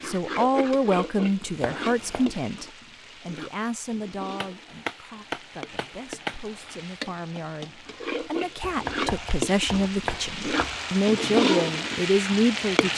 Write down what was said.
So all were welcome to their heart's content, and the ass and the dog and the cock got the best posts in the farmyard, and the cat took possession of the kitchen. No children, it is needful to